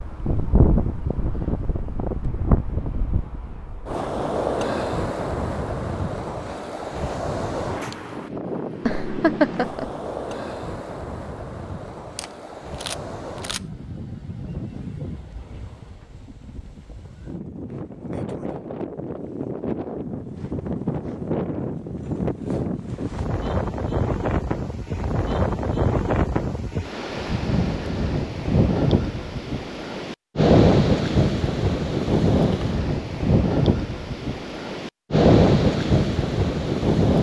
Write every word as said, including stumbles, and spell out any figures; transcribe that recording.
(no speech)